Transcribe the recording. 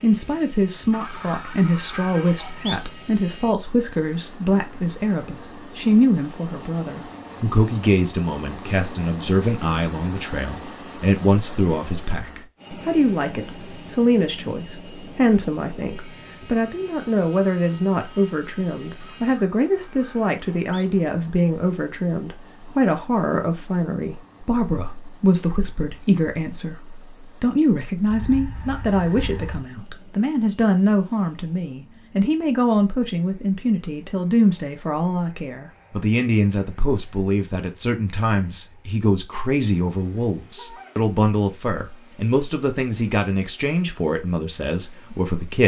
In spite of his smock frock and his straw-wisp hat, and his false whiskers black as Erebus, she knew him for her brother. Mukoki gazed a moment, cast an observant eye along the trail, and at once threw off his pack. How do you like it? Selena's choice. Handsome, I think, but I do not know whether it is not over-trimmed. I have the greatest dislike to the idea of being over-trimmed. Quite a horror of finery. Barbara, was the whispered, eager answer. Don't you recognize me? Not that I wish it to come out. The man has done no harm to me, and he may go on poaching with impunity till doomsday for all I care. But the Indians at the post believe that at certain times he goes crazy over wolves. Little bundle of fur, and most of the things he got in exchange for it, Mother says, were for the kid.